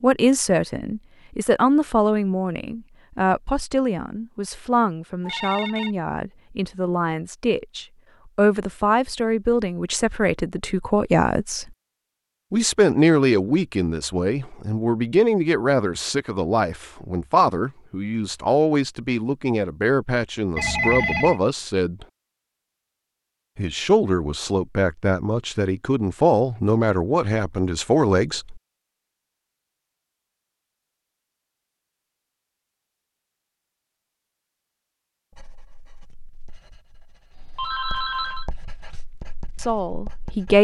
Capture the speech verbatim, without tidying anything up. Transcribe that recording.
What is certain is that on the following morning, a postilion was flung from the Charlemagne yard into the Lion's Ditch, over the five-storey building which separated the two courtyards. We spent nearly a week in this way, and were beginning to get rather sick of the life, when Father, who used always to be looking at a bare patch in the scrub above us, said, "His shoulder was sloped back that much that he couldn't fall, no matter what happened his forelegs." Soul, he gave